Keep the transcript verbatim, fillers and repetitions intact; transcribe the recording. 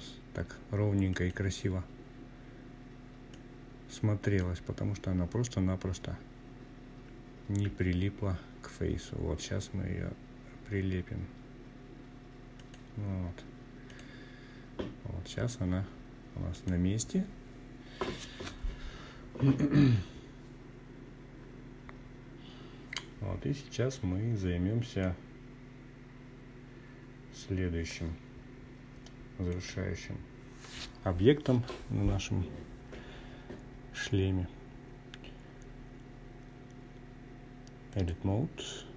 так ровненько и красиво смотрелась, потому что она просто-напросто не прилипла к фейсу. Вот сейчас мы ее прилепим. Вот. Вот сейчас она у нас на месте. Вот, и сейчас мы займемся следующим завершающим объектом на нашем шлеме. Edit Mode.